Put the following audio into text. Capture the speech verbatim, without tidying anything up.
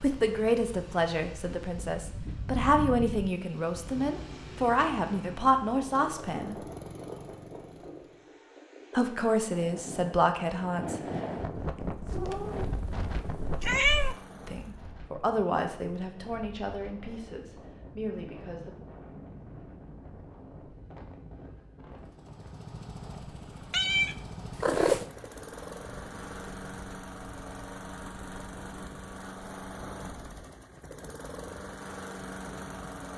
"With the greatest of pleasure," said the princess. "But have you anything you can roast them in? For I have neither pot nor saucepan." "Of course it is," said Blockhead Hans. Thing, for otherwise they would have torn each other in pieces, merely because the